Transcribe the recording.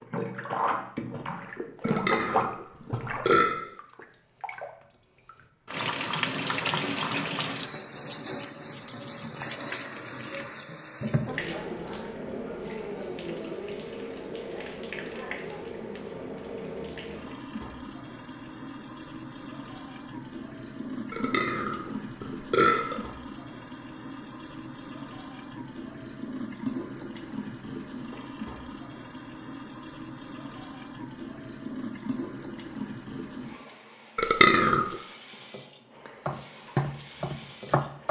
(no speech)